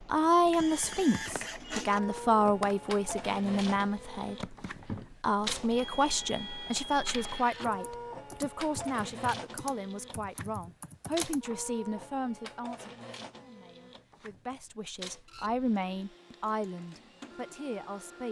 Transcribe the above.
I am the Sphinx, began the faraway voice again in the mammoth head. Ask me a question. And she felt she was quite right. But of course now she felt that Colin was quite wrong. Hoping to receive an affirmative answer from the mail, with best wishes, I remain, Island. But here are space.